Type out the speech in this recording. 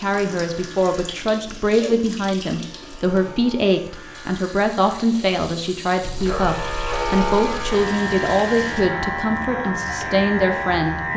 carry her as before, but trudged bravely behind him, though her feet ached and her breath often failed as she tried to keep up, and both children did all they could to comfort and sustain their friend,